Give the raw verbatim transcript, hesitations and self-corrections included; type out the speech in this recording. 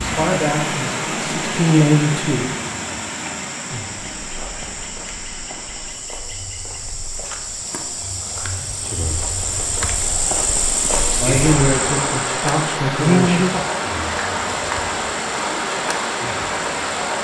far back as sixteen ninety-two. Right here where it says the stops for